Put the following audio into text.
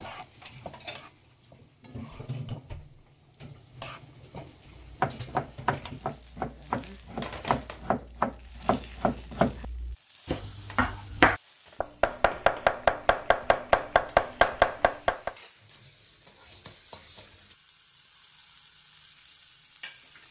(no speech)